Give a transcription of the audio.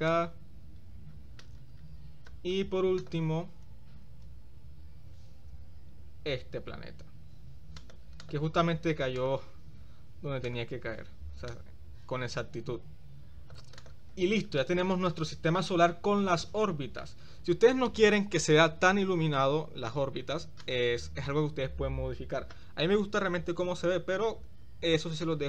acá. Y por último, este planeta, que justamente cayó donde tenía que caer, o sea, con exactitud. Y listo, ya tenemos nuestro sistema solar con las órbitas. Si ustedes no quieren que sea tan iluminado las órbitas, es algo que ustedes pueden modificar. A mí me gusta realmente cómo se ve, pero eso sí se los dejo